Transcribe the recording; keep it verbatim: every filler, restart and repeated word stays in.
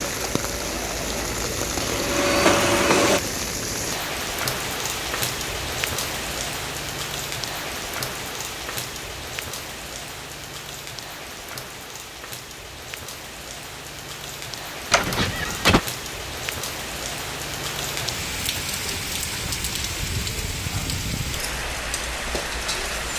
(no speech)